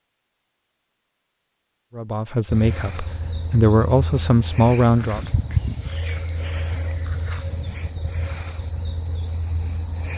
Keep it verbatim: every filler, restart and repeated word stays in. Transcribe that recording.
rub off as the makeup, and there were also some small round drops.